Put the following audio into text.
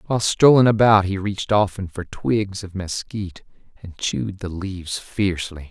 While strolling about, he reached often for twigs of mesquite and chewed the leaves fiercely.